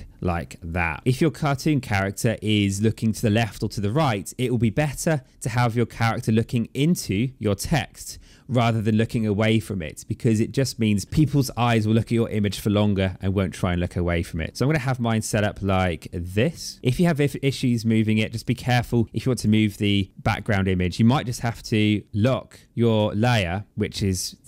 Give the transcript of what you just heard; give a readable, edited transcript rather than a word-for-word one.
like that. If your cartoon character is looking to the left or to the right, it will be better to have your character looking into your text rather than looking away from it, because it just means people's eyes will look at your image for longer and won't try and look away from it. So I'm going to have mine set up like this. If you have issues moving it, just be careful. If you want to move the background image, you might just have to lock your layer, which is